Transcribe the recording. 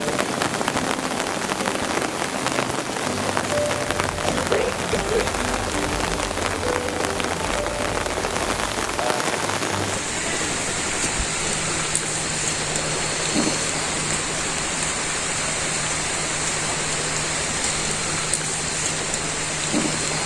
(no speech)